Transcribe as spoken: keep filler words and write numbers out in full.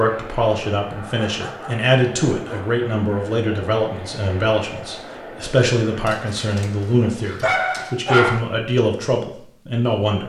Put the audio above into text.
work to polish it up and finish it, and added to it a great number of later developments and embellishments, especially the part concerning the lunar theory, which gave him a deal of trouble, and no wonder.